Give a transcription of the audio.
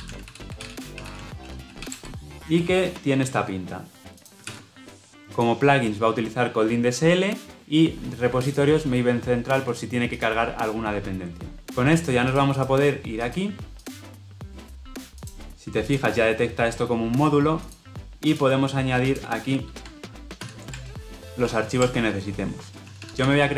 y que tiene esta pinta. Como plugins va a utilizar Kotlin DSL y repositorios Maven Central por si tiene que cargar alguna dependencia. Con esto ya nos vamos a poder ir aquí. Si te fijas ya detecta esto como un módulo y podemos añadir aquí los archivos que necesitemos. Yo me voy a